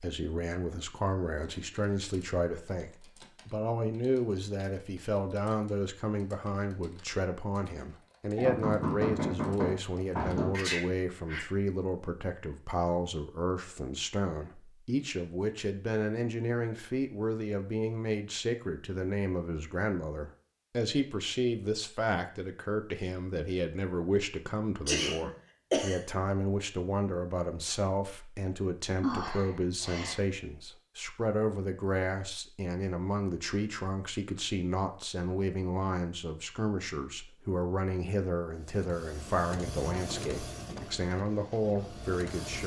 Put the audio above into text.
As he ran with his comrades, he strenuously tried to think. But all he knew was that if he fell down, those coming behind would tread upon him. And he had not raised his voice when he had been ordered away from 3 little protective piles of earth and stone, each of which had been an engineering feat worthy of being made sacred to the name of his grandmother. As he perceived this fact, it occurred to him that he had never wished to come to the war. He had time in which to wonder about himself and to attempt to probe his sensations. Spread over the grass and in among the tree trunks, he could see knots and waving lines of skirmishers who were running hither and thither and firing at the landscape. And on the whole, very good show.